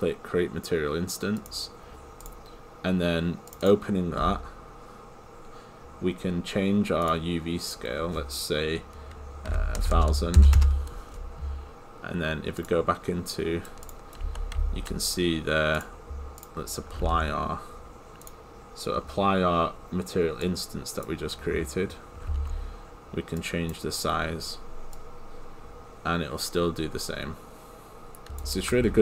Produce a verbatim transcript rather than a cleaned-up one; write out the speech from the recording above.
click create material instance, and then opening that, we can change our U V scale, let's say uh, a thousand, and then if we go back into, you can see there, let's apply our, so apply our material instance that we just created. We can change the size and it will still do the same. So it's really good.